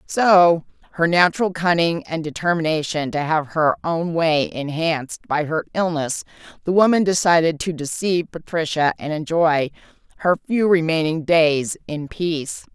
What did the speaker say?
So, her natural cunning and determination to have her own way enhanced by her illness, the woman decided to deceive Patricia and enjoy her few remaining days in peace.